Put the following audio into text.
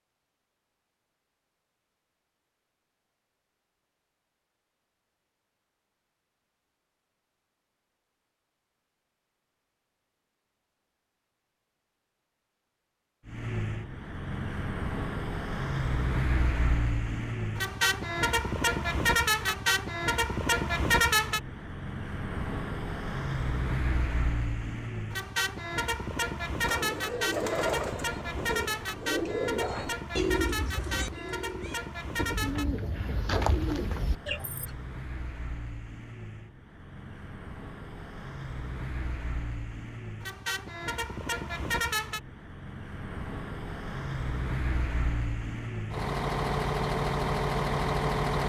(no speech)